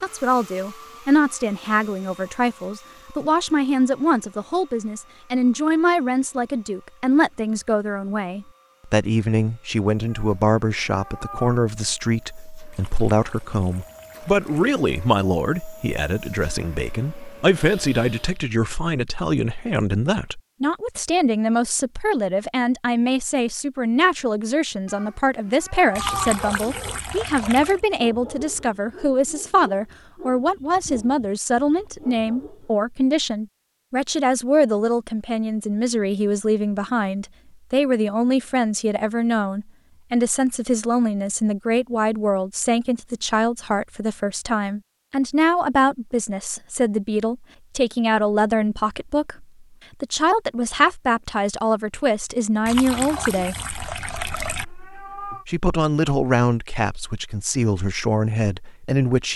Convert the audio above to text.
That's what I'll do, and not stand haggling over trifles, but wash my hands at once of the whole business and enjoy my rents like a duke and let things go their own way." That evening, she went into a barber's shop at the corner of the street and pulled out her comb. "But really, my lord," he added, addressing Bacon, "I fancied I detected your fine Italian hand in that." "Notwithstanding the most superlative and, I may say, supernatural exertions on the part of this parish," said Bumble, "we have never been able to discover who is his father, or what was his mother's settlement, name, or condition. Wretched as were the little companions in misery he was leaving behind, they were the only friends he had ever known, and a sense of his loneliness in the great wide world sank into the child's heart for the first time. And now about business," said the beadle, taking out a leathern pocketbook. "The child that was half-baptized Oliver Twist is 9-year-old today." She put on little round caps which concealed her shorn head, and in which